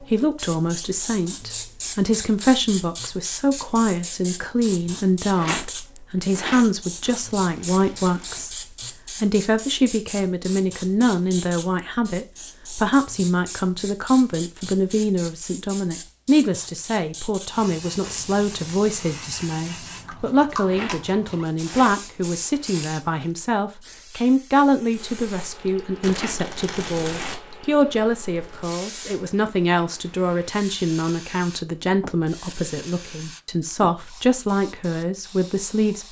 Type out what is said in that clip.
He looked almost a saint, and his confession box was so quiet and clean and dark, and his hands were just like white wax. And if ever she became a Dominican nun in their white habit, perhaps he might come to the convent for the novena of St. Dominic. Needless to say, poor Tommy was not slow to voice his dismay, but luckily the gentleman in black, who was sitting there by himself, came gallantly to the rescue and intercepted the ball. Pure jealousy, of course. It was nothing else to draw attention on account of the gentleman opposite looking and soft, just like hers, with the sleeves